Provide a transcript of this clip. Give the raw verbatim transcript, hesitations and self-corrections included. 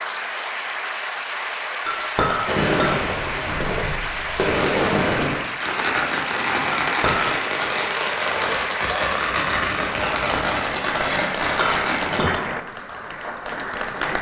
(no speech)